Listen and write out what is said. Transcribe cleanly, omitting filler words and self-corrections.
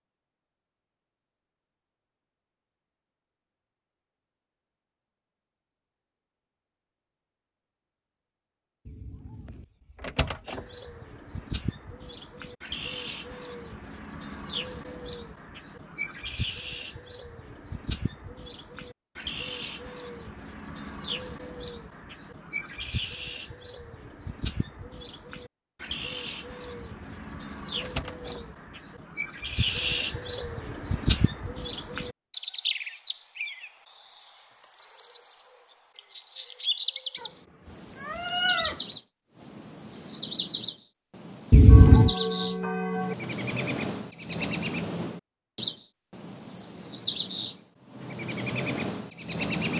(no speech)